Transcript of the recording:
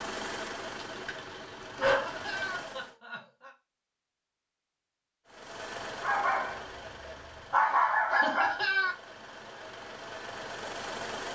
(no speech)